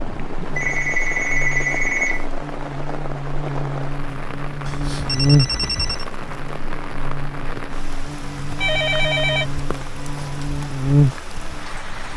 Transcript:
(no speech)